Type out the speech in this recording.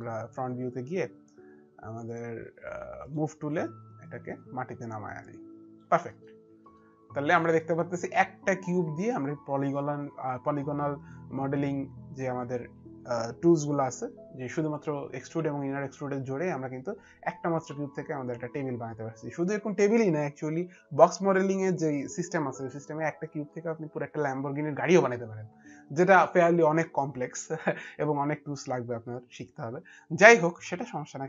আমরা ফ্রন্ট ভিউতে গিয়ে আমাদের মুভ টুলে এটাকে মাটিতে নামায় আনি। পারফেক্ট। তাহলে আমরা দেখতে পাচ্ছি একটা কিউব দিয়ে আমরা পলিগনাল মডেলিং যে আমাদের টুলস গুলো আছে, যে শুধুমাত্র এক্সট্রুড এবং ইনার এক্সট্রুডের জোরে আমরা কিন্তু একটা মাত্র কিউব থেকে আমাদের একটা টেবিল বানাতে পারছি। শুধু এরকম টেবিলই না, অ্যাকচুয়ালি বক্স মডেলিং এর যে সিস্টেম আছে, ওই সিস্টেমে একটা কিউব থেকে আপনি পুরো একটা ল্যাম্বরগিনির গাড়িও বানাতে পারেন, যেটা ফেয়ারলি অনেক কমপ্লেক্স এবং অনেক টুলস লাগবে আপনার শিখতে হবে। যাই হোক, সেটা সমস্যা না।